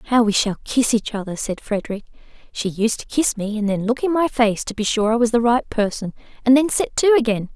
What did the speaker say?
"How we shall kiss each other," said Frederick. "She used to kiss me and then look in my face to be sure I was the right person, and then set to again.